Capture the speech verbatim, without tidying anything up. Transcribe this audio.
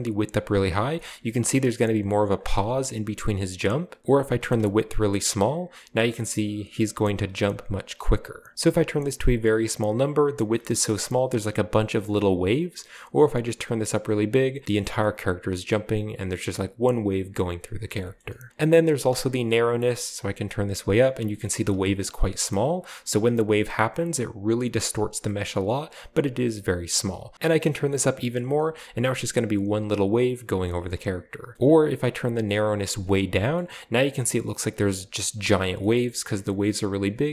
the width up really high, you can see there's going to be more of a pause in between his jump. Or if I turn the width really small, now you can see he's going to jump much quicker. So if I turn this to a very small number, the width is so small there's like a bunch of little waves. Or if I just turn this up really big, the entire character is jumping and there's just like one wave going through the character. And then there's also the narrowness, so I can turn this way up and you can see the wave is quite small. So when the wave happens, it really distorts the mesh a lot, but it is very small. And I can turn this up even more, and now it's just going to be one little wave going over the character. Or if I turn the narrowness way down, now you can see it looks like there's just giant waves because the waves are really big.